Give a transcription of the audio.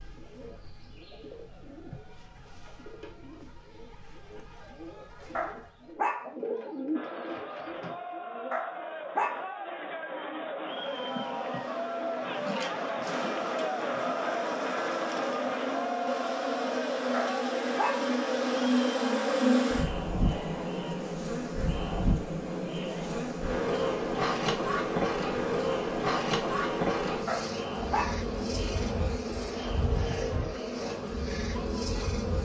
(no speech)